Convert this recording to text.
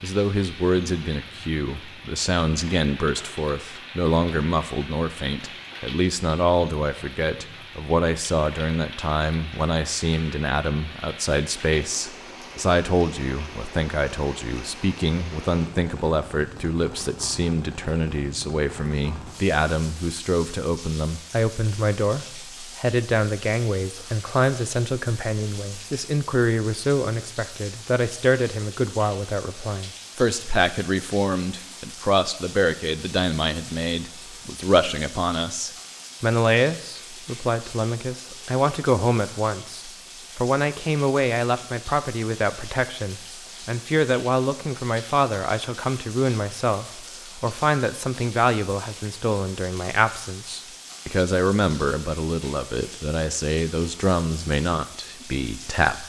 As though his words had been a cue, the sounds again burst forth, no longer muffled nor faint. At least not all do I forget of what I saw during that time when I seemed an atom outside space. As I told you, or think I told you, speaking with unthinkable effort through lips that seemed eternities away from me, the atom who strove to open them. I opened my door, headed down the gangways, and climbed the central companionway. This inquiry was so unexpected that I stared at him a good while without replying. First Pack had reformed, had crossed the barricade the dynamite had made, was rushing upon us. Menelaus, replied Telemachus, I want to go home at once. For when I came away I left my property without protection, and fear that while looking for my father I shall come to ruin myself, or find that something valuable has been stolen during my absence. Because I remember but a little of it, that I say those drums may not be tapped.